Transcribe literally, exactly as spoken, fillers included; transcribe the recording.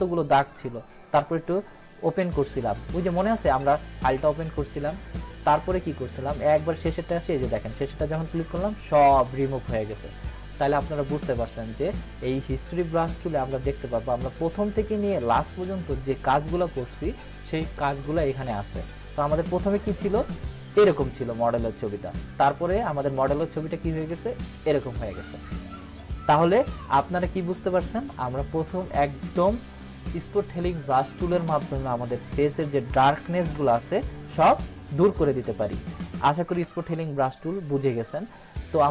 কতগুলো দাগ ছিল, তারপর একটু ওপেন করছিলাম, ওই যে মনে আছে আমরা ফাইলটা ওপেন করছিলাম, তারপরে কি করছিলাম একবার শেষেরটা আসে, এই যে দেখেন শেষেরটা যখন ক্লিক করলাম সব রিমুভ হয়ে গেছে। তাহলে আপনারা বুঝতে পারছেন যে এই হিস্টরি ব্রাশ টুলে আমরা দেখতে পাবো আমরা প্রথম থেকে নিয়ে লাস্ট পর্যন্ত যে কাজগুলো করছি সেই কাজগুলো এখানে আছে। তো আমাদের প্রথমে কি ছিল, এরকম ছিল মডেলের ছবিটা, তারপরে আমাদের মডেলের ছবিটা কি হয়ে গেছে, এরকম হয়ে গেছে। তাহলে আপনারা কি বুঝতে পারছেন, আমরা প্রথম একদম স্পট হেলিং ব্রাশ টুলের মাধ্যমে আমাদের ফেসের যে ডার্কনেসগুলো আছে সব দূর করে দিতে পারি। আশা করি স্পট হেলিং ব্রাশ টুল বুঝে গেছেন। তো